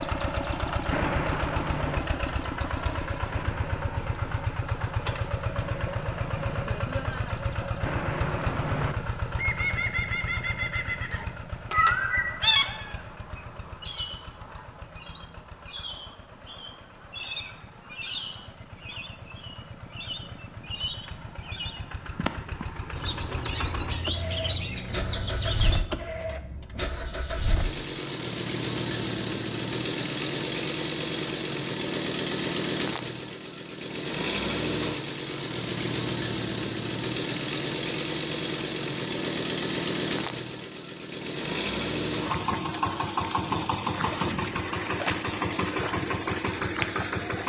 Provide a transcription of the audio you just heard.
(no speech)